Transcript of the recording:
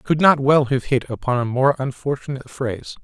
could not well have hit upon a more unfortunate phrase.